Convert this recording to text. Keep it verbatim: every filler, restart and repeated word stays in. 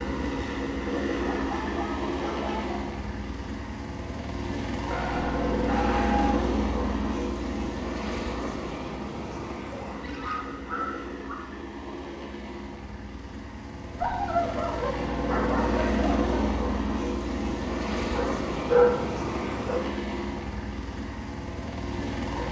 (no speech)